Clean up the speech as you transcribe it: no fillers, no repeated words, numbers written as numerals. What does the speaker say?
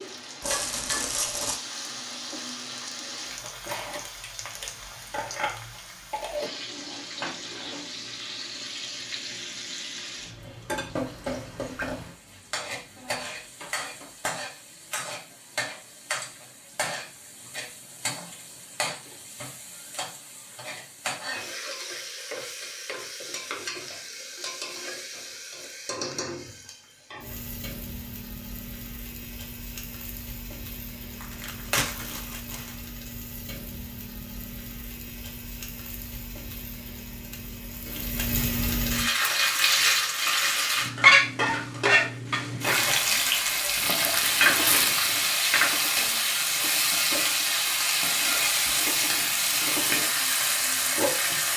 (no speech)